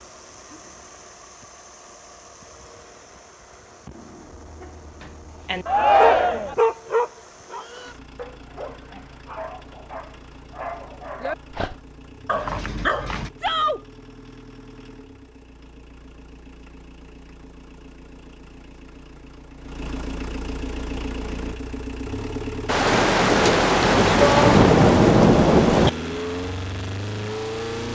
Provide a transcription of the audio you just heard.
And